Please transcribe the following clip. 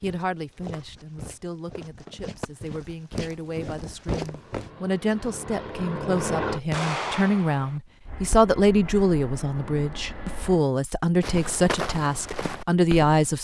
He had hardly finished and was still looking at the chips as they were being carried away by the stream, when a gentle step came close up to him, and turning round, he saw that Lady Julia was on the bridge. A fool as to undertake such a task under the eyes of